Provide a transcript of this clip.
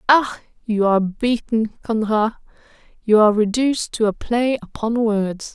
You are beaten, Conrad. You are reduced to a play upon words.